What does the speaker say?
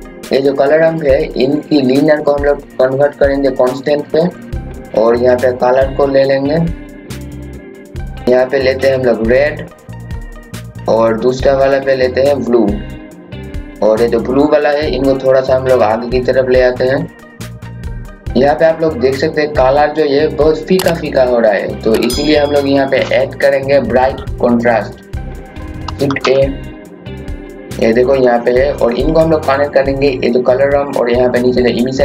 ये जो कलर अंक है इनकी लीनियर को हम लोग कन्वर्ट करेंगे कांस्टेंट पे, और यहाँ पे कलर को ले लेंगे। यहाँ पे लेते हैं हम लोग रेड, और दूसरा वाला पे लेते हैं ब्लू, और ये जो ब्लू वाला है इनको थोड़ा सा हम लोग आगे की तरफ ले आते हैं। यहाँ पे आप लोग देख सकते हैं कलर जो ये बहुत फीका फीका हो रहा है, तो इसीलिए हम लोग यहाँ पे ऐड करेंगे ब्राइट कंट्रास्ट। ये देखो यहाँ पे है, और इनको हम लोग कनेक्ट करेंगे ये जो कलर रंग और यहाँ पे नीचे इमिशन